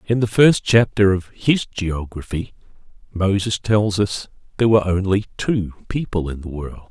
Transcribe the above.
In the first chapter of his geography, Moses tells us there were only 2 people in the world.